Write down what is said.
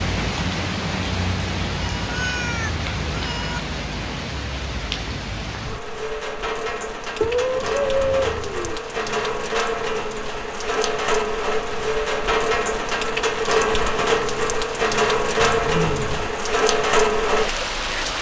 (no speech)